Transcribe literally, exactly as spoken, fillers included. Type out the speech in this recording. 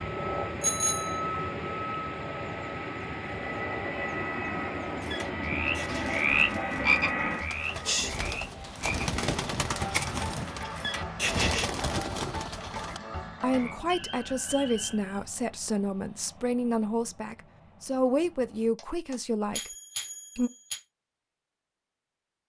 I am quite at your service now, said Sir Norman, springing on horseback, so I'll wait with you quick as you like.